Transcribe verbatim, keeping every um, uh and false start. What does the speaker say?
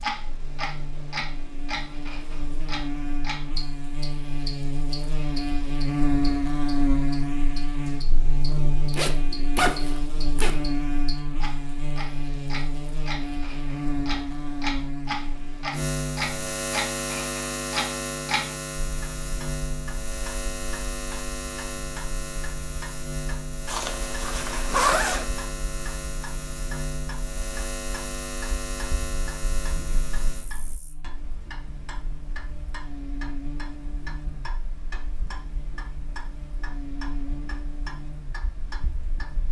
(no speech)